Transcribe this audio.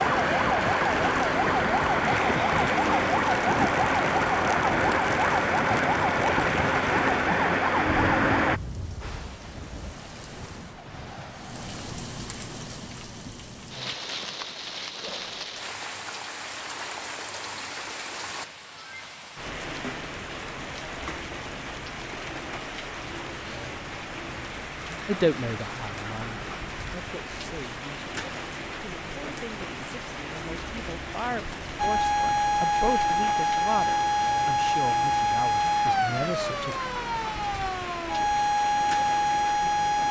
I don't know that one. Let's see. In the 1460s and most people farmed horse flesh are both weak as water. I'm sure Mrs. Howard was never such a